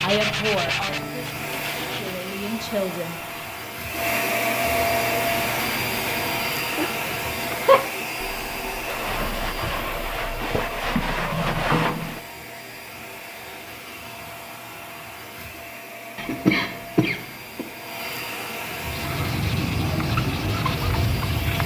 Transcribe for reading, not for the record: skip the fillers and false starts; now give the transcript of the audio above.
I abhor artificial, particularly in children.